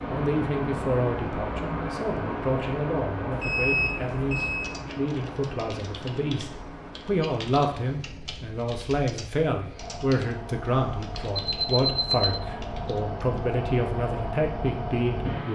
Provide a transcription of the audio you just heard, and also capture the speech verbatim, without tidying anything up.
On the evening before our departure, I saw them approaching along one of the great avenues which lead into the plaza from the east. We all loved him, and all slaves fairly worshipped the ground he trod. What fark or probability of another attack being beat